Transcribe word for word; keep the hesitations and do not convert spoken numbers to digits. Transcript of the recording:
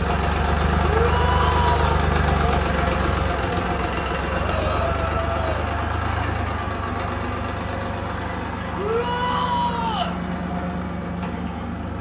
(no speech)